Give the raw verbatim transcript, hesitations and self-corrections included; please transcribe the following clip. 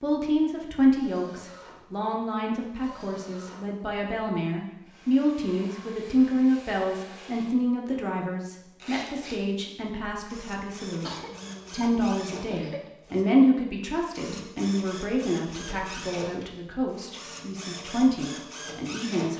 Bull teams of twenty yokes, long lines of pack horses led by a bell mare, mule teams with a tinkling of bells and singing of the drivers, met the stage and passed with happy salute, ten dollars a day, and men who could be trusted and who were brave enough to pack the gold out to the coast received twenty, and even as